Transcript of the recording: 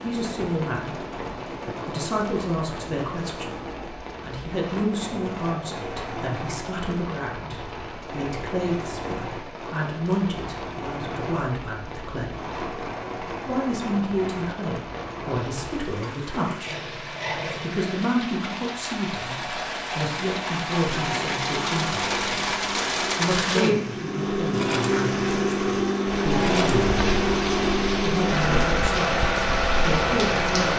Jesus saw that. The disciples asked their question, and he had no sooner answered it than he spat on the ground, made clothes with them, and anointed the eyes of the blind man with clay. Why is mediating clay? Why the spittle or the touch? Because the man who cannot see him must yet be brought into some sort of contact. He must know that he can place his hand on him. He will believe in him. The madman must not stop. He had called him brother,